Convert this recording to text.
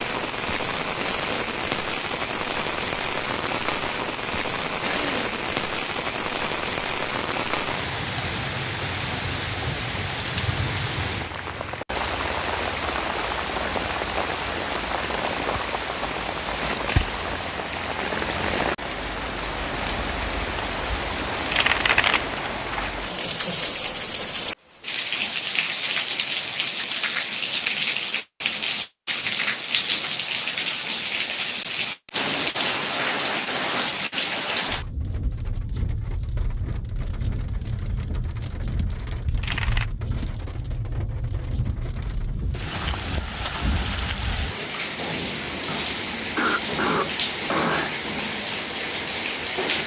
(no speech)